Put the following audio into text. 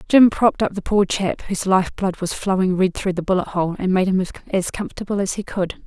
Jim propped up the poor chap, whose lifeblood was flowing red through the bullet hole, and made him as comfortable as he could.